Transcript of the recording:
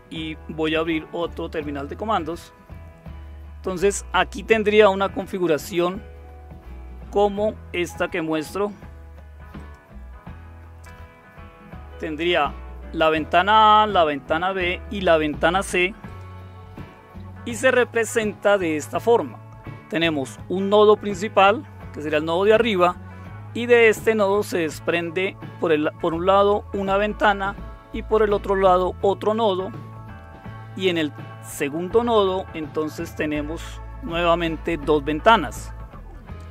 y voy a abrir otro terminal de comandos. Entonces aquí tendría una configuración como esta que muestro. Tendría la ventana A, la ventana B y la ventana C, y se representa de esta forma. Tenemos un nodo principal, que sería el nodo de arriba, y de este nodo se desprende por un lado una ventana y por el otro lado otro nodo, y en el segundo nodo entonces tenemos nuevamente dos ventanas.